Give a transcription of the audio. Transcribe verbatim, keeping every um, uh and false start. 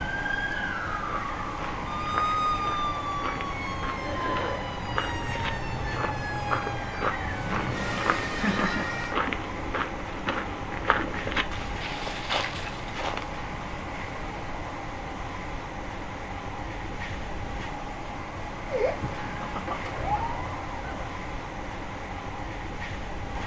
(no speech)